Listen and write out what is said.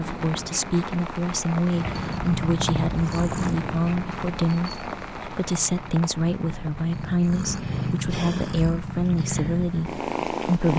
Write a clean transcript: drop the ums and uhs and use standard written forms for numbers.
of course, to speak in a caressing way, into which she had invariably fallen before dinner, but to set things right with her by a kindness which would have the air of friendly civility, and prevent